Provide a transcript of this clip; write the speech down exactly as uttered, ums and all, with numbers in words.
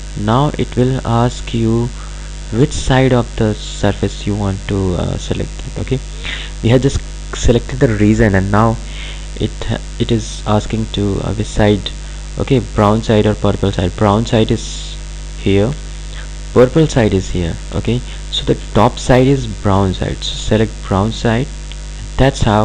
Now it will ask you which side of the surface you want to uh, select it. Okay, we have just selected the region, and now it it is asking to uh, which side. Okay, brown side or purple side. Brown side is here, purple side is here. Okay, so the top side is brown side, so select brown side. That's how